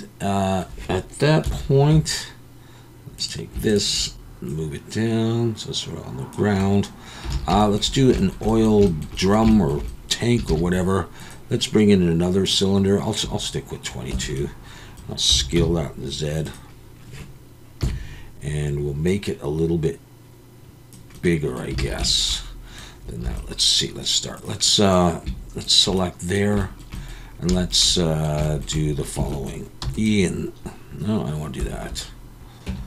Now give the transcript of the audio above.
at that point, let's take this, move it down so it's sort of on the ground. Let's do an oil drum or tank or whatever. Let's bring in another cylinder. I'll stick with 22. I'll scale that in Z, and we'll make it a little bit bigger, I guess, than that. Let's see. Let's start. Let's select there, and let's do the following. No, I don't want to do that.